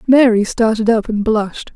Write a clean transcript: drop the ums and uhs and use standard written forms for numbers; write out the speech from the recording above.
Mary started up and blushed.